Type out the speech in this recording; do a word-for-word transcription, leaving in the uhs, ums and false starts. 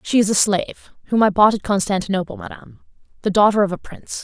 She is a slave, whom I bought at Constantinople, madame, the daughter of a prince.